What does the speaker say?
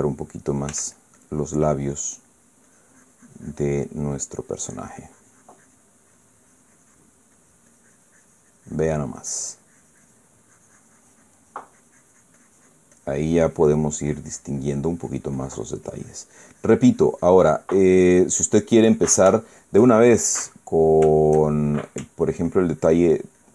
un poquito más los labios de nuestro personaje. Vean nomás. Ahí ya podemos ir distinguiendo un poquito más los detalles. Repito, ahora, si usted quiere empezar de una vez con, por ejemplo, el detalle